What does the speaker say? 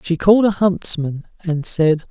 She called a huntsman and said,